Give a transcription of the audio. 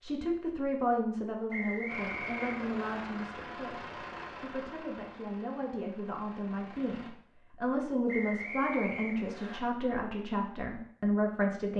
She took the 3 volumes of Evelina with her and read them aloud to Mr. Holt, who pretended that he had no idea who the author might be, and listened with the most flattering interest to chapter after chapter, and reference to things